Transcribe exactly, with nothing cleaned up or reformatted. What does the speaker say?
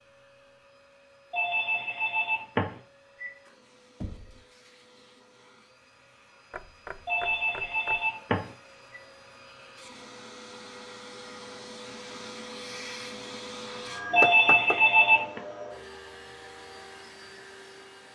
(no speech)